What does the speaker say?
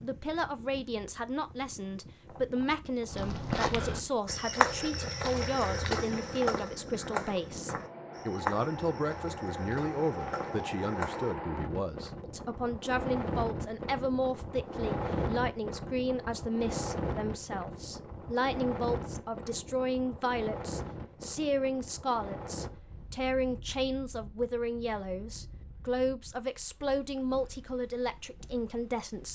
The pillar of radiance had not lessened, but the mechanism that was its source had retreated full yards within the field of its crystal base. It was not until breakfast was nearly over that she understood who he was. Upon javelin bolts and ever more thickly, lightnings green as the mists themselves. Lightning bolts of destroying violets, searing scarlets, tearing chains of withering yellows, globes of exploding multicolored electric incandescence